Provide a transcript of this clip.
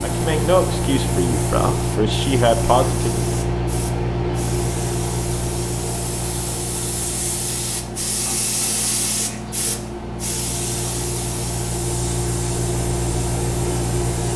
I can make no excuse for you, Frau, for she had positively...